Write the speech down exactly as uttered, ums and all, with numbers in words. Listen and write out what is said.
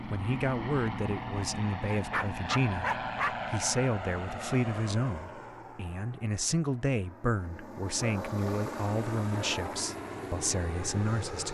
When he got word that it was in the Bay of Carthagena, he sailed there with a fleet of his own, and in a single day burned or sank nearly all the Roman ships, Belisarius and Narses too.